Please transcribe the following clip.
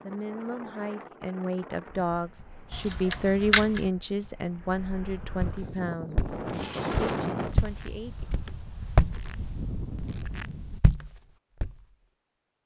The minimum height and weight of dogs should be 31 inches and 120 pounds. Ages 28